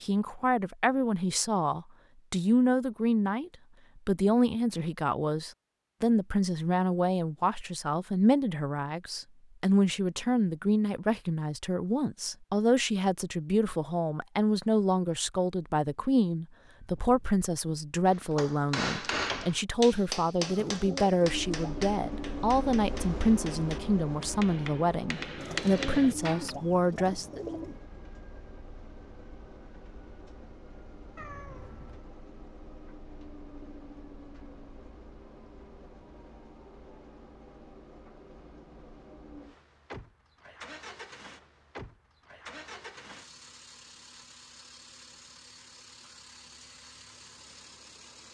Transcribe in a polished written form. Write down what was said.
He inquired of everyone he saw, "Do you know the Green Knight?" But the only answer he got was, Then the princess ran away and washed herself and mended her rags. And when she returned, the Green Knight recognized her at once. Although she had such a beautiful home and was no longer scolded by the queen, the poor princess was dreadfully lonely, and she told her father that it would be better if she were dead. All the knights and princes in the kingdom were summoned to the wedding, and the princess wore a dress that